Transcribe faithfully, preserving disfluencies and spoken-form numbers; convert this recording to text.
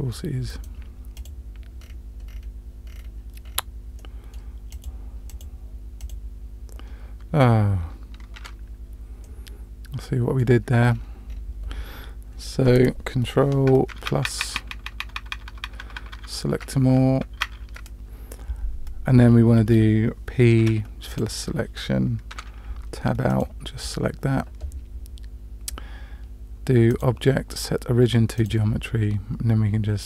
Pussies. Ah, let's see what we did there. So control plus select them all, and then we want to do P for the selection, tab out, just select that. Do object, set origin to geometry, and then we can just